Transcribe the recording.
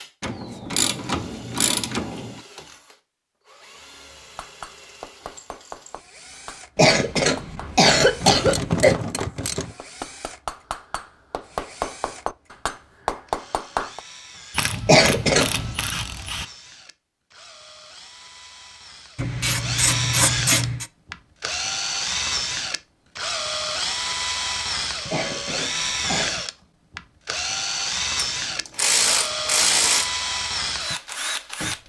(no speech)